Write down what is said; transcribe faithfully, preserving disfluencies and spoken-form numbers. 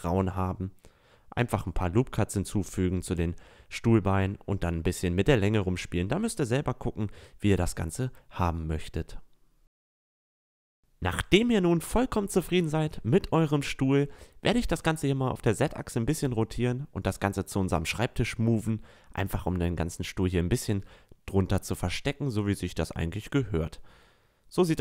Frauen haben. Einfach ein paar Loop-Cuts hinzufügen zu den Stuhlbeinen und dann ein bisschen mit der Länge rumspielen. Da müsst ihr selber gucken, wie ihr das Ganze haben möchtet. Nachdem ihr nun vollkommen zufrieden seid mit eurem Stuhl, werde ich das Ganze hier mal auf der Z-Achse ein bisschen rotieren und das Ganze zu unserem Schreibtisch moven, einfach um den ganzen Stuhl hier ein bisschen drunter zu verstecken, so wie sich das eigentlich gehört. So sieht